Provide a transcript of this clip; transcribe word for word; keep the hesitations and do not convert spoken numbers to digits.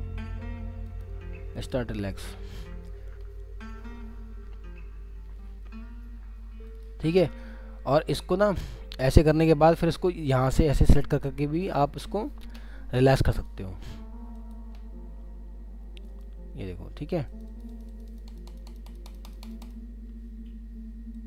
start relax, ठीक है। और इसको ना ऐसे करने के बाद फिर इसको यहाँ से ऐसे सेलेक्ट कर करके भी आप इसको रिलैक्स कर सकते हो, ये देखो, ठीक है।